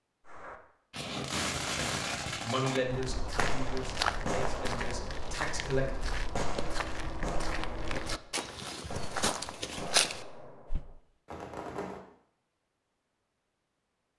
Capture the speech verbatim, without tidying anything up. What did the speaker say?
Moneylenders, tax lenders, tax collectors.